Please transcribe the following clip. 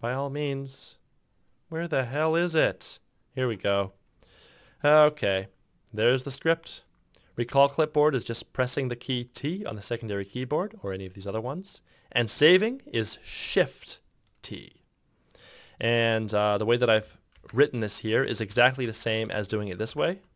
By all means. Where the hell is it? Here we go. Okay, there's the script. Recall clipboard is just pressing the key T on the secondary keyboard, or any of these other ones. And saving is Shift T. And the way that I've written this here is exactly the same as doing it this way.